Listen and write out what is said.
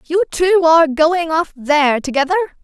You two are going off there together?